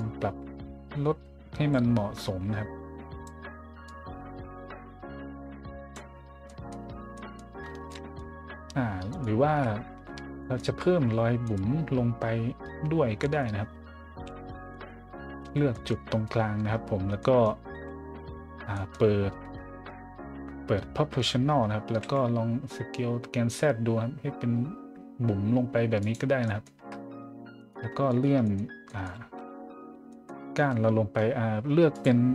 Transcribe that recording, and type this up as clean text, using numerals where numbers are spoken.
ปรับลดให้มันเหมาะสมนะครับหรือว่าเราจะเพิ่มรอยบุ๋มลงไปด้วยก็ได้นะครับเลือกจุดตรงกลางนะครับผมแล้วก็เปิด proportional นะครับแล้วก็ลองสเกลแกน Z ดูครับให้เป็นบุ๋มลงไปแบบนี้ก็ได้นะครับแล้วก็เลื่อนก้านเราลงไปเลือกเป็น